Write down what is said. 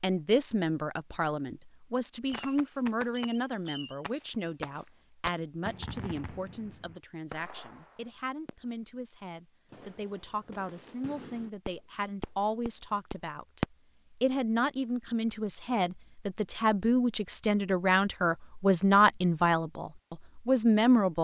and this member of Parliament was to be hung for murdering another member, which, no doubt, added much to the importance of the transaction. It hadn't come into his head that they would talk about a single thing that they hadn't always talked about. It had not even come into his head that the taboo which extended around her was not inviolable, was memorable,